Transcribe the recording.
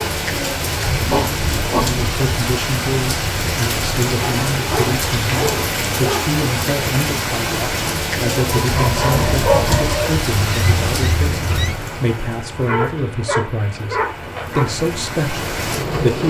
The condition here state of mind police control, which he himself ended by law, as if it had been some of the tokens of his outer face, may pass for another of his surprises, something so special that he